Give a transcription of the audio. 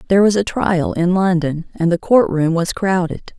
There was a trial in London, and the courtroom was crowded.